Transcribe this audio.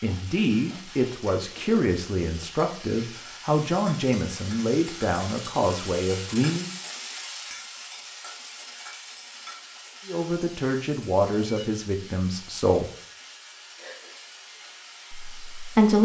Indeed, it was curiously instructive how John Jameson laid down a causeway of gleaming over the turgid waters of his victim's soul.